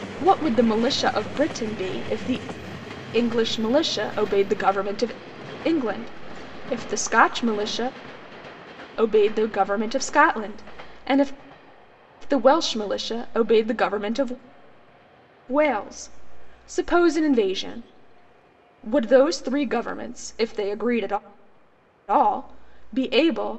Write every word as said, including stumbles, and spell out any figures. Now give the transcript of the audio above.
What would the militia of Britain be if the English militia obeyed the government of England? If the Scotch militia obeyed the government of Scotland? And if the Welsh militia obeyed the government of Wales? Suppose an invasion. Would those three governments, if they agreed at all, be able